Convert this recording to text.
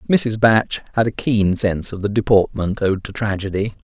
Mrs. Batch had a keen sense of the deportment owed to tragedy.